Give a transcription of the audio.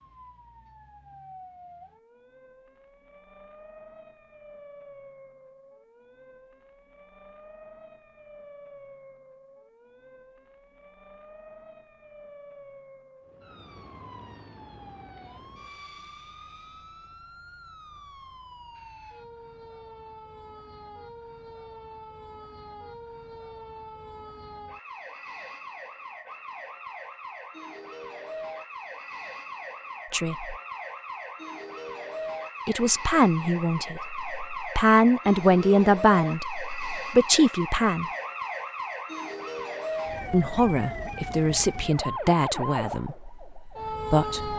It was Pan he wanted, Pan and Wendy and the band, but chiefly Pan. In horror if the recipient had dared to wear them, but